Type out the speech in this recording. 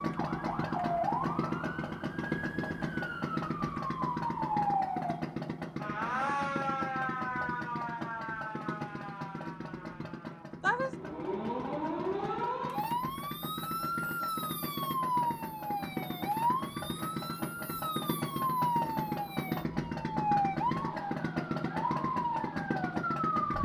(no speech)